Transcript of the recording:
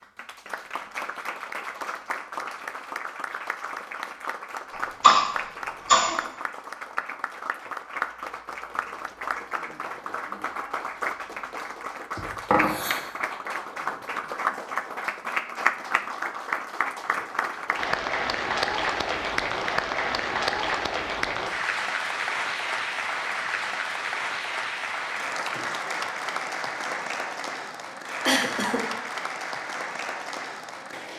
(no speech)